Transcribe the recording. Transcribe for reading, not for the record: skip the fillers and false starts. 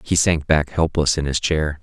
He sank back helpless in his chair.